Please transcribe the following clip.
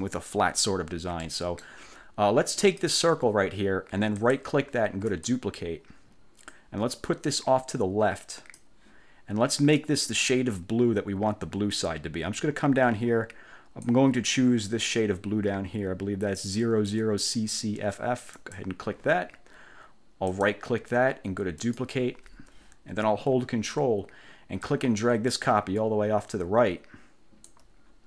with a flat sort of design. So let's take this circle right here and then right click that and go to duplicate. And let's put this off to the left. And let's make this the shade of blue that we want the blue side to be. I'm just going to come down here. I'm going to choose this shade of blue down here. I believe that's 00CCFF. Go ahead and click that. I'll right click that and go to duplicate. And then I'll hold Control and click and drag this copy all the way off to the right.